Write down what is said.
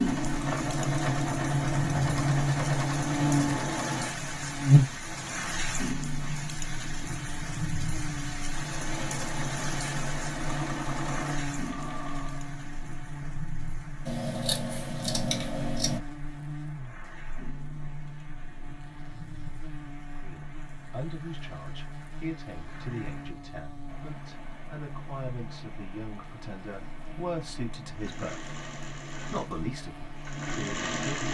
Under whose charge he attained to the age of 10, and acquirements of the young pretender were suited to his birth, not the least of them